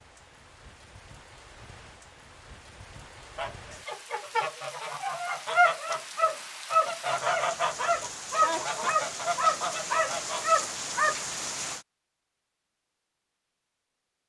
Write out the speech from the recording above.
(no speech)